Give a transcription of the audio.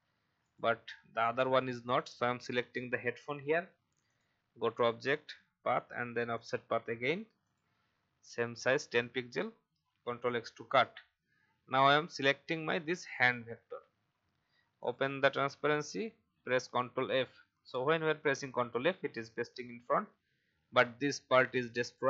but the other one is not, so I am selecting the headphone here. Go to object, path, and then offset path again, same size 10 pixel, Ctrl X to cut. Now I am selecting this hand vector. Open the transparency, press Ctrl F. So when we are pressing Ctrl F, it is pasting in front, but this part is destroyed.